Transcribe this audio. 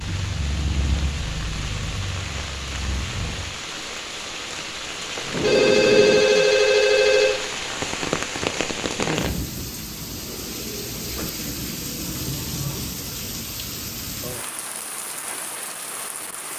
(no speech)